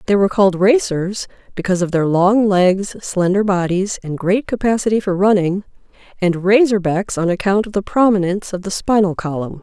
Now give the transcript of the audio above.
They were called racers because of their long legs, slender bodies, and great capacity for running, and razorbacks on account of the prominence of the spinal column.